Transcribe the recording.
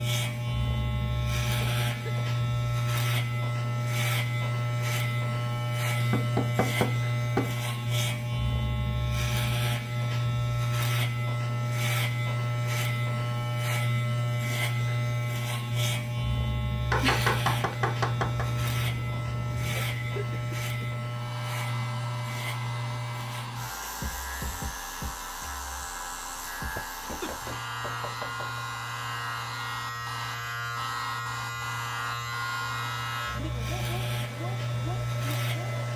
(no speech)